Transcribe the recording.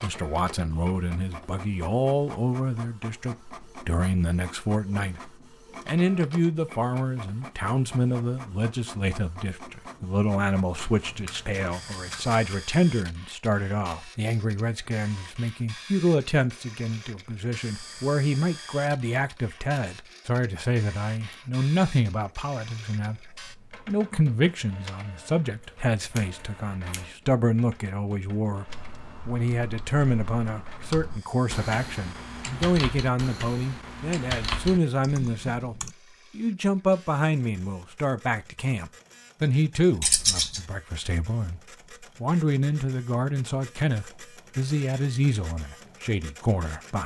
Mr. Watson rode in his buggy all over their district during the next fortnight, and interviewed the farmers and townsmen of the legislative district. The little animal switched its tail, for its sides were tender, and started off. The angry redskin was making futile attempts to get into a position where he might grab the active Ted. Sorry to say that I know nothing about politics and have no convictions on the subject. Ted's face took on the stubborn look it always wore when he had determined upon a certain course of action. I'm going to get on the pony, then as soon as I'm in the saddle, you jump up behind me and we'll start back to camp. Then he too left the breakfast table and, wandering into the garden, saw Kenneth busy at his easel in a shady corner.